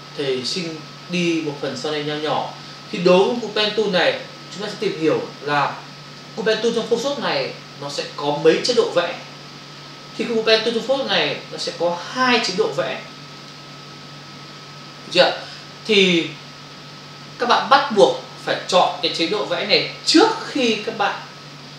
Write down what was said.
Thầy xin đi một phần sau này nho nhỏ. Thì đối với cụm pen tool này, chúng ta sẽ tìm hiểu là cụm pen tool trong Photoshop này nó sẽ có mấy chế độ vẽ. Thì cụm pen tool trong Photoshop này nó sẽ có 2 chế độ vẽ. Được chưa? Thì các bạn bắt buộc phải chọn cái chế độ vẽ này trước khi các bạn